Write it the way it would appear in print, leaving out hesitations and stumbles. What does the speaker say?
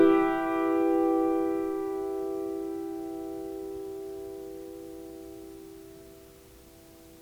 (no speech)